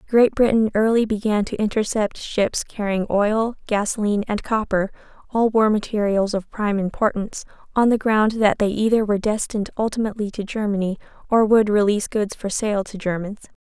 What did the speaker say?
Great Britain early began to intercept ships carrying oil, gasoline, and copper, all war materials of prime importance, on the ground that they either were destined ultimately to Germany or would release goods for sale to Germans.